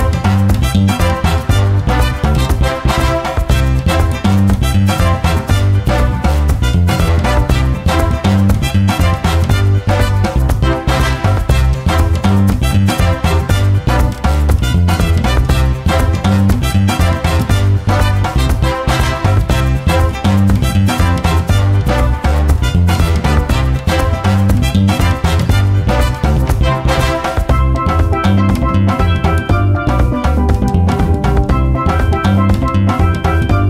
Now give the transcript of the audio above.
(no speech)